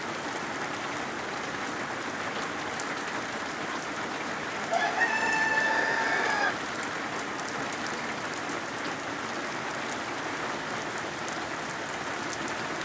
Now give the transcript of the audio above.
(no speech)